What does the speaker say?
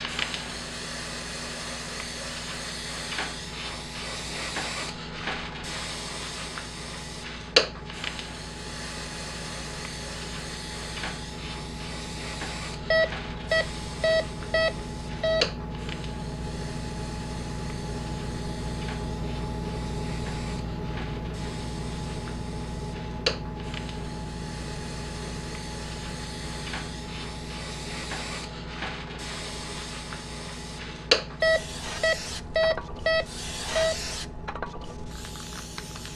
(no speech)